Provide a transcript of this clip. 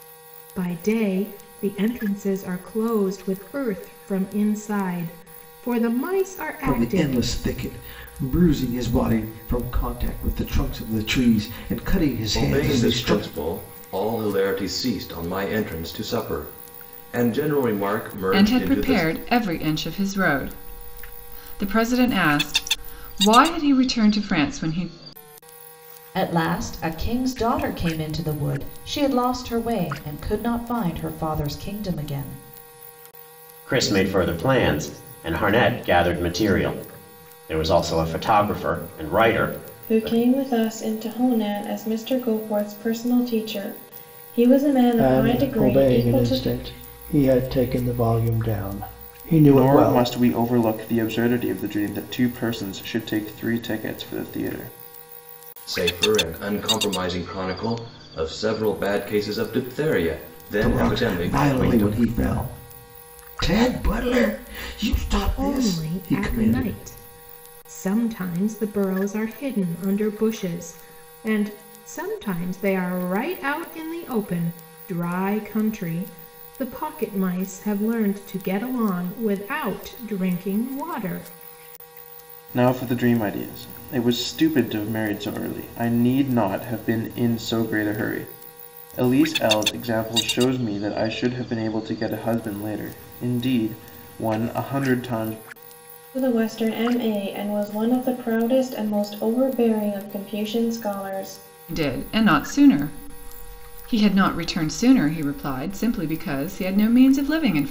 By day, the entrances are closed with earth from inside, for the mice are active. From the endless thicket, bruising his body from contact with the trunks of the trees and cutting his hands. Obeying this principle, all hilarity ceased on my entrance to supper, and general remark merged into and had prepared every inch of his road. The president asked, why had he returned to France when he... At last, a king's daughter came into the wood. She had lost her way and could not find her father's kingdom again. Chris made further plans, and Harnett gathered material. There was also a photographer and writer who came with us into Honan as Mr. Goforth's personal teacher. He was a man of high degree, obeying an instinct, he had taken the volume down. He knew it well. Nor must we overlook the absurdity of the dream that 2 persons should take 3 tickets for the theater. Safer and uncompromising chronicle of several bad cases of diphtheria, then epidemic. Violently when he fell. Ted Butler, you stop this! Only he at night. Sometimes the burrows are hidden under bushes, and sometimes they are right out in the open, dry country. The pocket mice have learned to get along without drinking water. Now for the dream ideas. It was stupid to have married so early. I need not have been in so great a hurry. Elise L's example shows me that I should have been able to get a husband later. Indeed, one 100 times. The Western M.A. and was one of the proudest and most overbearing of Confucian scholars. He did, and not sooner. He had not returned sooner, he replied, simply because he had no means of living in